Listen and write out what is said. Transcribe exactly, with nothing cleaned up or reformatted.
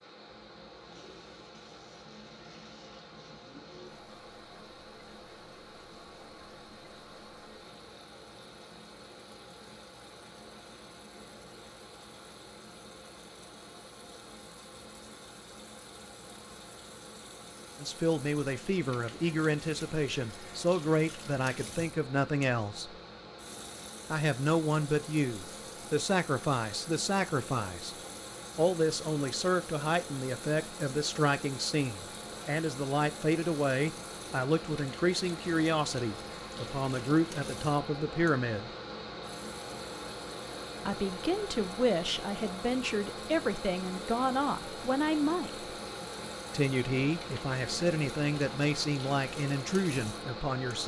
This filled me with a fever of eager anticipation, so great that I could think of nothing else. I have no one but you. The sacrifice, the sacrifice. All this only served to heighten the effect of this striking scene, and as the light faded away, I looked with increasing curiosity upon the group at the top of the pyramid. I begin to wish I had ventured everything and gone off when I might. Continued he, if I have said anything that may seem like an intrusion upon your